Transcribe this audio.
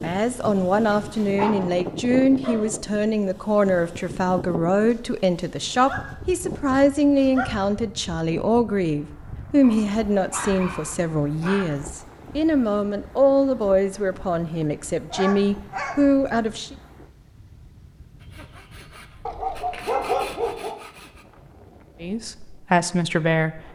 As on one afternoon in late June he was turning the corner of Trafalgar Road to enter the shop, he surprisingly encountered Charlie Orgreave, whom he had not seen for several years. In a moment all the boys were upon him except Jimmy, who, out of asked Mr. Bear,